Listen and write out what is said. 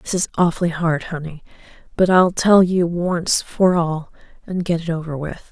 This is awfully hard, honey, but I'll tell you once for all and get it over with.